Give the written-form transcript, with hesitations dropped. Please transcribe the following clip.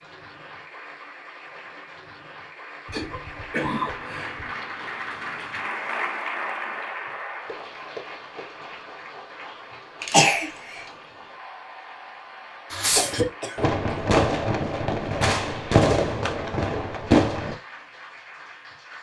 (no speech)